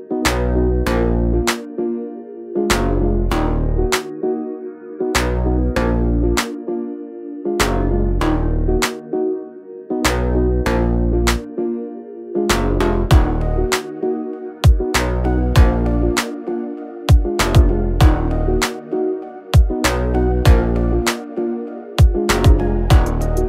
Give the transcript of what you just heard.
(no speech)